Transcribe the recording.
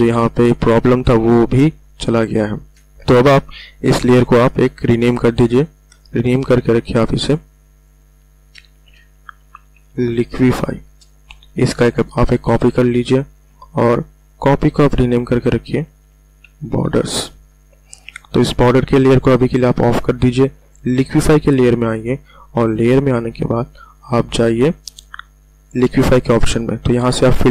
यहाँ पे प्रॉब्लम था वो भी चला गया है। तो अब आप इस लेयर को आप एक रीनेम कर दीजिए, रीनेम करके रखिए आप इसे लिक्विफाई। इसका आप एक कॉपी कर लीजिए और कॉपी को आप रीनेम करके रखिए बॉर्डर्स। तो इस बॉर्डर के लेयर को अभी के लिए आप ऑफ कर दीजिए। लिक्विफाई के लेयर में आइए और लेयर में आने के बाद आप जाइए लिक्विफाई के ऑप्शन में। तो यहाँ से आप